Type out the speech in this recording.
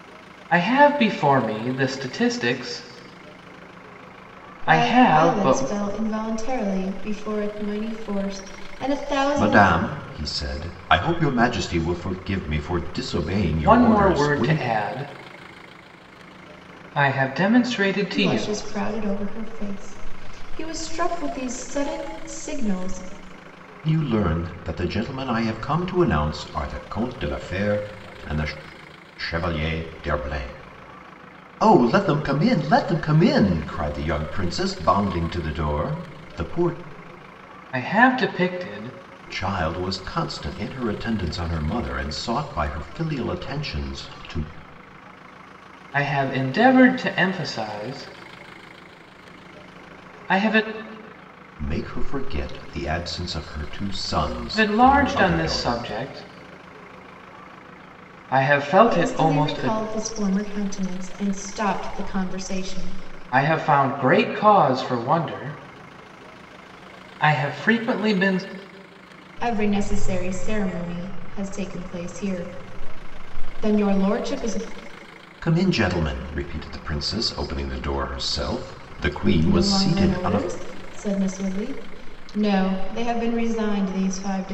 I have before me the statistics. Violence fell involuntarily before its mighty force, and 1,000... Madame, he said, I hope your majesty will forgive me for disobeying your orders. One more word to add. I have demonstrated to you... Blushes crowded over her face. He was struck with these sudden signals. You learned that the gentlemen I have come to announce are the Comte de la Fère and the Chevalier d'Herblay. Oh, let them come in, let them come in, cried the young princess, bounding to the door. The poor I have depicted child was constant in her attendance on her mother and sought by her filial attentions to... I have endeavored to emphasize... I have make her forget the absence of her 2 sons. Enlarged on this subject. I have felt it almost... He recalled his former countenance and stopped the conversation. I have found great cause for wonder. I have frequently been... Every necessary ceremony has taken place here. Then your lordship is... Come in, gentlemen, repeated the princess, opening the door herself. The queen was seated on a... said Miss Woodley. No, they have been resigned these 5 days.